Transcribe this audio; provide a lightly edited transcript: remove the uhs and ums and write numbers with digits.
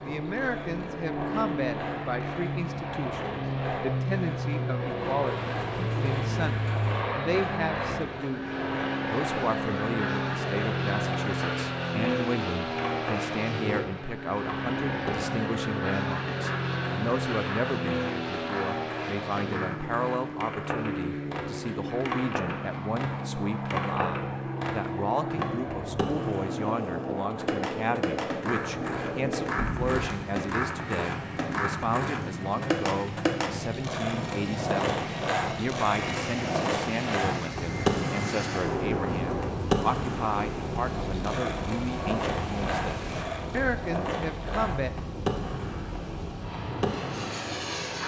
The Americans have combated by free institutions the tendency of equality in the Senate. They have subdued it. Those who are familiar with the state of Massachusetts and New England can stand here and pick out 100 distinguishing landmarks, and those who have never been here before may find an unparalleled opportunity to see the whole region at one sweep of the eye. That rollicking group of schoolboys yonder belongs to an academy which, handsome and flourishing as it is today, was founded as long ago as 1787. Nearby descendants of Samuel Lincoln, ancestor of Abraham, occupy a part of another really ancient homestead. Americans have combated